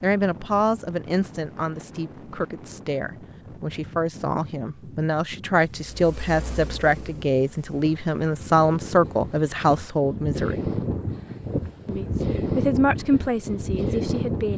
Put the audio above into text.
There had been a pause of an instant on the steep crooked stair, when she first saw him, but now she tried to steal past his abstracted gaze, and to leave him in the solemn circle of his household misery. With as much complacency as if she had been